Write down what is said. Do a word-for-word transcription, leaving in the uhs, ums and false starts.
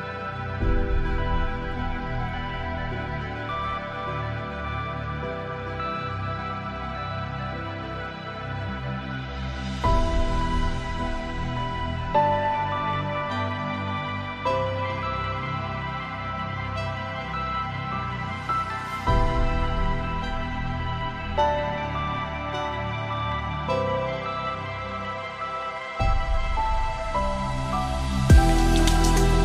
(no speech)